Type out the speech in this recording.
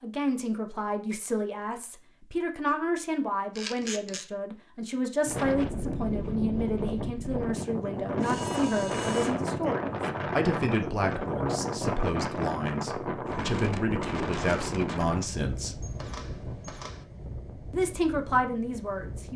Again, Tink replied, "You silly ass." Peter could not understand why, but Wendy understood, and she was just slightly disappointed when he admitted that he came to the nursery window, not to see her, but to listen to stories. I defended Blackmore's supposed lines, which have been ridiculed as absolute nonsense. This Tink replied in these words.